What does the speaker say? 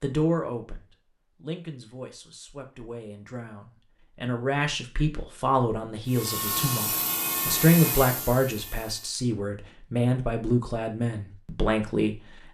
The door opened. Lincoln's voice was swept away and drowned, and a rash of people followed on the heels of the tumult. A string of black barges passed seaward, manned by blue-clad men. Blankly,